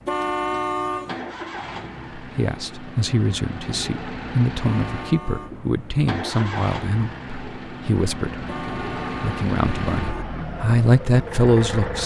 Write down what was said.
he asked as he resumed his seat, in the tone of a keeper who would tame some wild animal. He whispered, looking round to Barney. "I like that fellow's looks.